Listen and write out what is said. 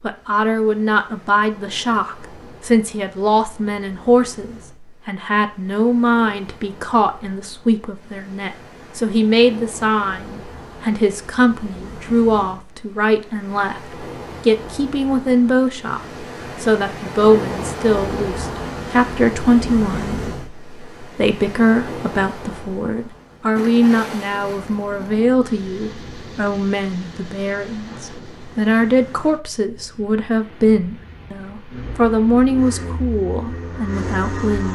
But Otter would not abide the shock, since he had lost men and horses, and had no mind to be caught in the sweep of their net. So he made the sign, and his company drew off to right and left, yet keeping within bowshot, so that the bowmen still loosed. Chapter 21. They bicker about the ford. Are we not now of more avail to you, O men of the barrens, than our dead corpses would have been? For the morning was cool and without wind.